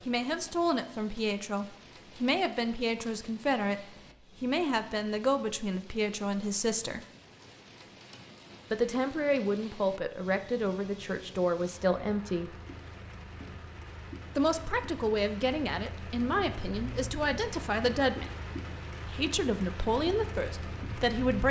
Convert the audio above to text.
He may have stolen it from Pietro. He may have been Pietro's confederate. He may have been the go-between of Pietro and his sister. But the temporary wooden pulpit erected over the church door was still empty. The most practical way of getting at it, in my opinion, is to identify the dead man. Hatred of Napoleon I, that he would break